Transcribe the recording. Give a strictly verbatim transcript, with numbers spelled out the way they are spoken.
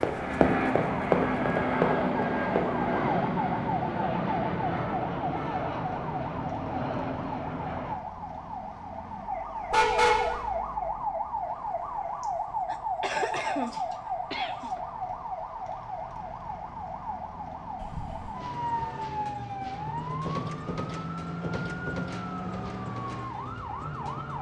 (no speech)